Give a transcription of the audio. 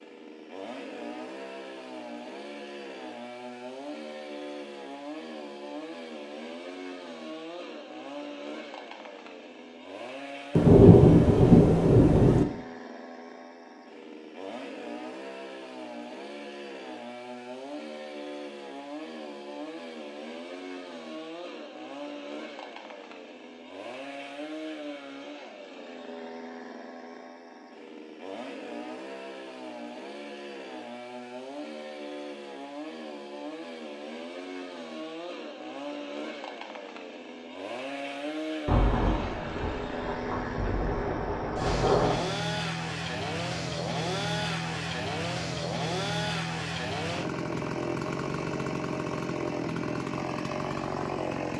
(no speech)